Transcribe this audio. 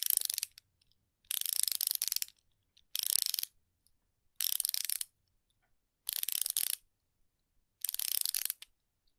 (no speech)